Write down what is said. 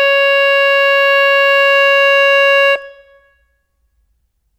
(no speech)